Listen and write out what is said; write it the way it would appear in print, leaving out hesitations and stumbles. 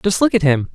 Just look at him.